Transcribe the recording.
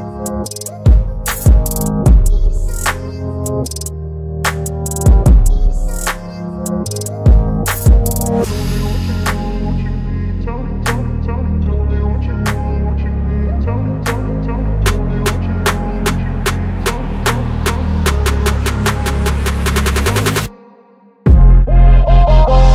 (no speech)